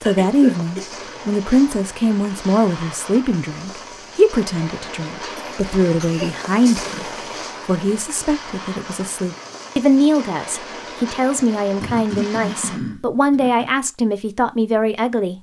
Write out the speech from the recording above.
So that evening, when the princess came once more with his sleeping drink, he pretended to drink, but threw it away behind him, for he suspected that it was asleep. Even Neil does. He tells me I am kind and nice, but one day I asked him if he thought me very ugly.